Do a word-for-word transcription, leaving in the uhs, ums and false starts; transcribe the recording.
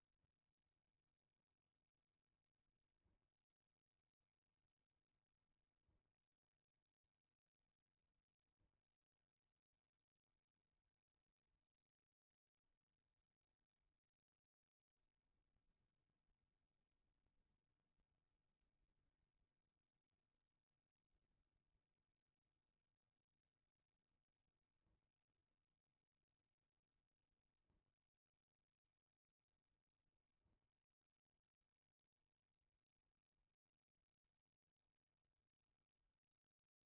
(no speech)